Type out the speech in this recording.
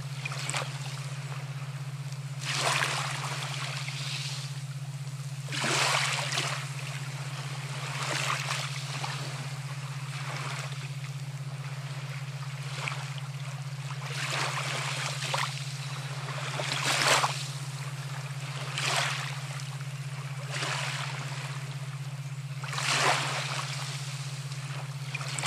(no speech)